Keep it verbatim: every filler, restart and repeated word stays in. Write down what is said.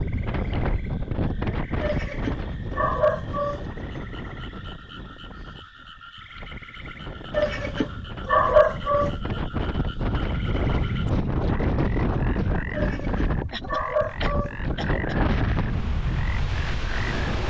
(no speech)